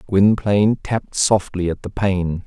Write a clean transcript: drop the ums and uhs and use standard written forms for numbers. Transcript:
Gwynplaine tapped softly at the pane.